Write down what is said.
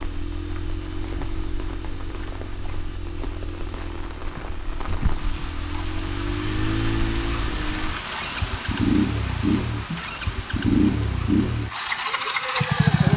(no speech)